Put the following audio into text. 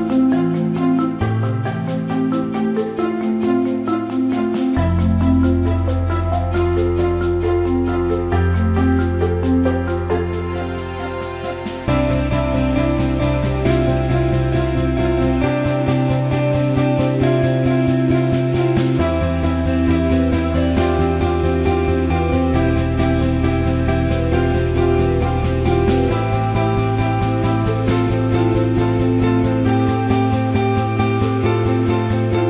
(no speech)